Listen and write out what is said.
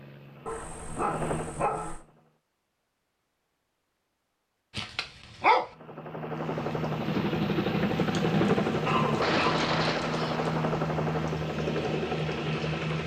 (no speech)